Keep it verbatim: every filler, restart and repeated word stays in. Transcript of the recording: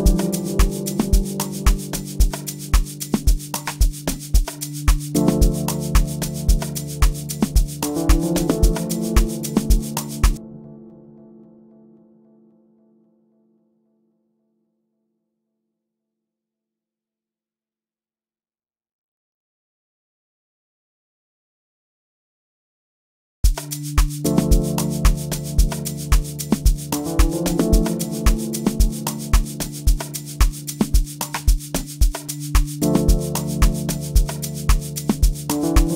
(no speech)